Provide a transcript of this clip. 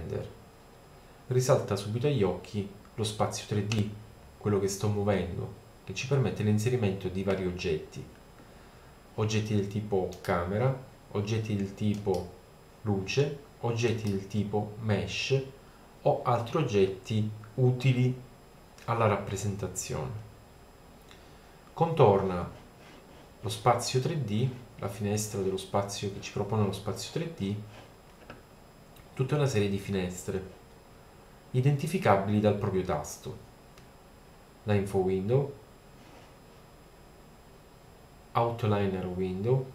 risalta subito agli occhi lo spazio 3D, quello che sto muovendo, che ci permette l'inserimento di vari oggetti del tipo camera, oggetti del tipo luce, oggetti del tipo mesh o altri oggetti utili alla rappresentazione. Contorna lo spazio 3D, la finestra dello spazio che ci propone lo spazio 3D, tutta una serie di finestre identificabili dal proprio tasto, da Info Window, Outliner Window,